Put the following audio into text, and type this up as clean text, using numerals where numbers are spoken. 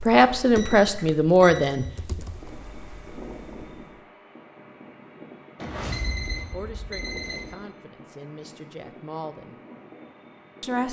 Perhaps it impressed me the more then. Or to strengthen my confidence in Mr. Jack Maldon.